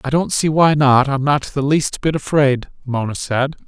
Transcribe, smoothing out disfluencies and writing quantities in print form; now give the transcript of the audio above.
"I don't see why not. I'm not the least bit afraid," Mona said.